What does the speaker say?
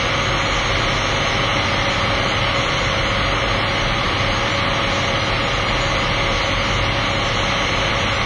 (no speech)